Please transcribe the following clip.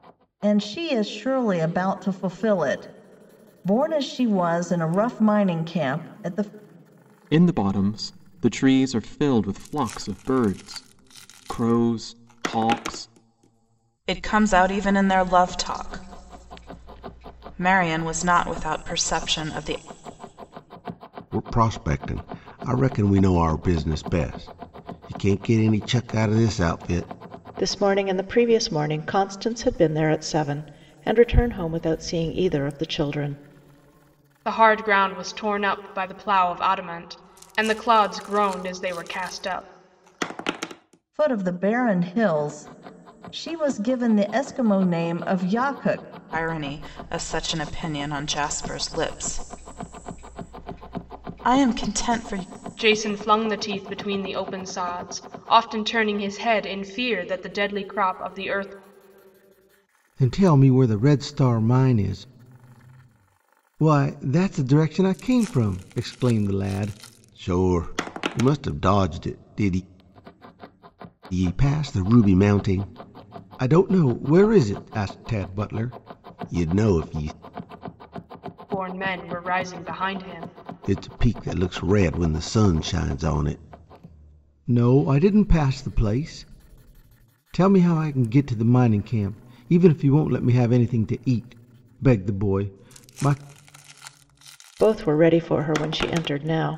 and she is surely about to fulfill it. Born as she was in a rough mining camp in the bottoms, the trees are filled with flocks of birds, crows, hawks. It comes out even in their love talk. Marion was not without perception of the... We're prospecting. I reckon we know our business best. You can't get any chuck out of this outfit. This morning and the previous morning, Constance had been there at 7 and returned home without seeing either of the children. The hard ground was torn up by the plow of adamant, and the clods groaned as they were cast up. Foot of the barren hills, she was given the Eskimo name of Yakuk. Irony of such an opinion on Jasper's lips. I am content for... Jason flung the teeth between the open sods, often turning his head in fear that the deadly crop of the earth... And tell me where the Red Star mine is. Why, that's the direction I came from, exclaimed the lad. Sure. He must have dodged it, did he? He passed the Ruby Mounting. I don't know. Where is it? Asked Tad Butler. You'd know if you... Born men were rising behind him. It's a peak that looks red when the sun shines on it. No, I didn't pass the place. Tell me how I can get to the mining camp, even if you won't let me have anything to eat, begged the boy. Both were ready for her when she entered now.